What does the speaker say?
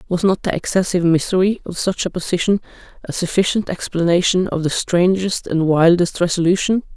Was not the excessive misery of such a position a sufficient explanation of the strangest and wildest resolution?